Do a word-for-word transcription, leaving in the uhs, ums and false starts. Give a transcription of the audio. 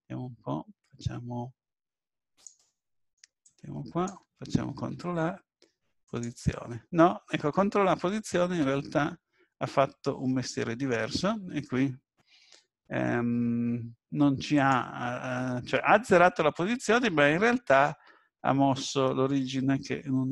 Vediamo un po', facciamo, vediamo qua, facciamo controllare posizione. No, ecco, controllare posizione in realtà ha fatto un mestiere diverso e qui ehm, non ci ha, eh, cioè ha azzerato la posizione, ma in realtà ha mosso l'origine che non